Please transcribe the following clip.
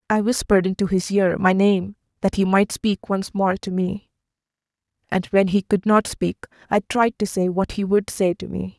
I whispered into his ear my name, that he might speak once more to me. And when he could not speak, I tried to say what he would say to me.